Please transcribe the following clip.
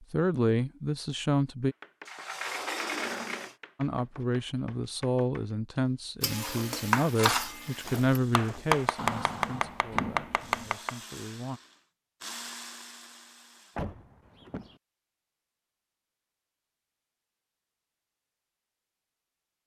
Thirdly, this is shown to be one operation of the soul is intense, it impedes another, which could never be the case unless the principle of action were essentially one.